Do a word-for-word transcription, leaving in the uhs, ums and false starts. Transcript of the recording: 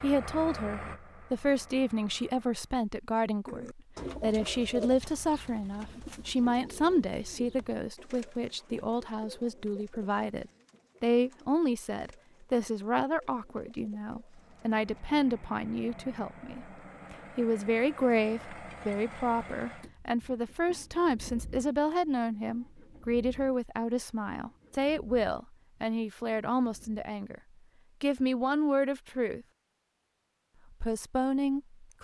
He had told her, the first evening she ever spent at Gardencourt, that if she should live to suffer enough, she might someday see the ghost with which the old house was duly provided. They only said, "This is rather awkward, you know, and I depend upon you to help me." He was very grave, very proper, and for the first time since Isabel had known him, greeted her without a smile. "Say it will," and he flared almost into anger. "Give me one word of truth." Postponing,